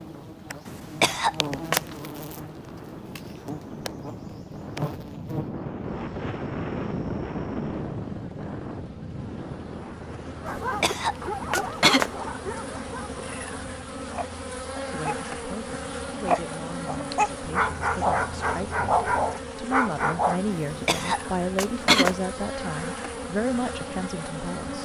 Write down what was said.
Many years ago, by a lady who was at that time very much a Kensington Palace.